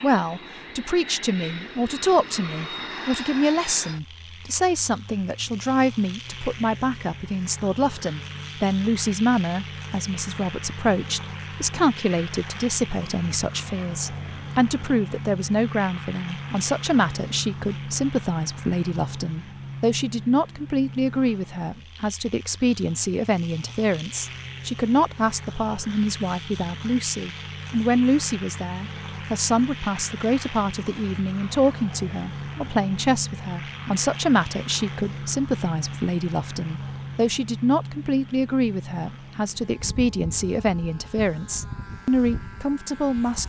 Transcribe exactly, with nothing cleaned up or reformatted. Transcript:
Well, to preach to me, or to talk to me, or to give me a lesson, to say something that shall drive me to put my back up against Lord Lufton. Then Lucy's manner, as Missus Roberts approached, was calculated to dissipate any such fears, and to prove that there was no ground for them. On such a matter she could sympathise with Lady Lufton, though she did not completely agree with her as to the expediency of any interference. She could not ask the parson and his wife without Lucy, and when Lucy was there, her son would pass the greater part of the evening in talking to her or playing chess with her. On such a matter she could sympathise with Lady Lufton, though she did not completely agree with her as to the expediency of any interference. Ordinary, comfortable, masculine